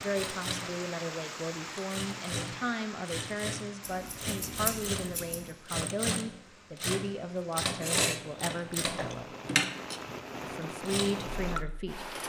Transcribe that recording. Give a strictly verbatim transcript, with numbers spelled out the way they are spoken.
Very possibly another lake will be formed, and with time, other terraces, but it is hardly within the range of probability the beauty of the lost terraces will ever be paralleled. From three to three hundred feet,